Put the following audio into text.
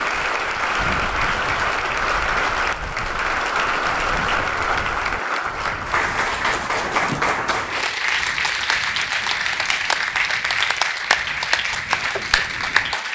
(no speech)